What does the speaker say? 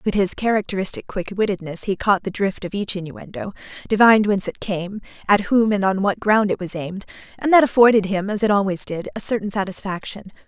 With his characteristic quick-wittedness, he caught the drift of each innuendo, divined whence it came, at whom and on what ground it was aimed, and that afforded him, as it always did, a certain satisfaction,